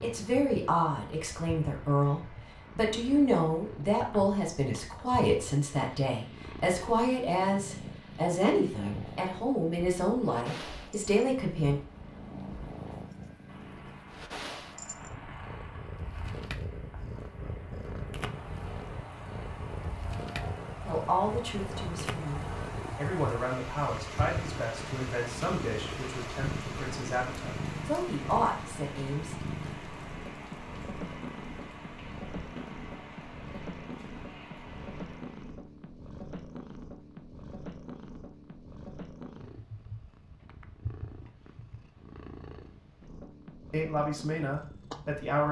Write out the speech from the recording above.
"It's very odd," exclaimed the Earl, "but do you know that bull has been as quiet since that day, as quiet as anything, at home in his own life, his daily companion." Tell all the truth to his friend. Everyone around the palace tried his best to invent some dish which would tempt the prince's appetite. "So he ought," said Ames. Labismena, at the hour